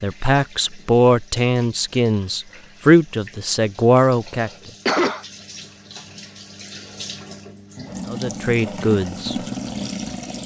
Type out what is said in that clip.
Their packs bore tanned skins, fruit of the saguaro cactus. Other trade goods.